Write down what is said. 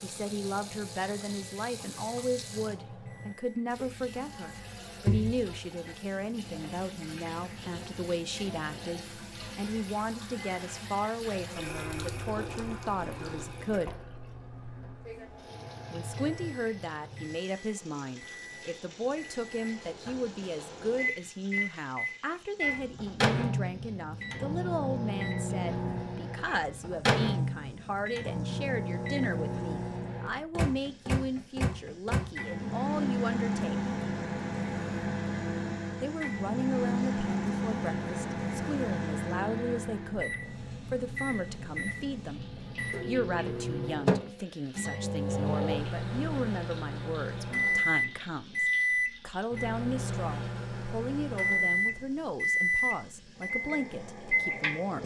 He said he loved her better than his life and always would, and could never forget her. But he knew she didn't care anything about him now, after the way she'd acted, and he wanted to get as far away from her and the torturing thought of her as he could. When Squinty heard that, he made up his mind. If the boy took him, that he would be as good as he knew how. After they had eaten and drank enough, the little old man said, "Because you have been kind-hearted and shared your dinner with me, I will make you in future lucky in all you undertake." They were running around the pen before breakfast, squealing as loudly as they could, for the farmer to come and feed them. "You're rather too young to be thinking of such things, Normay, but you'll remember my words when the time comes." Cuddled down in his straw, pulling it over them with her nose and paws, like a blanket, to keep them warm.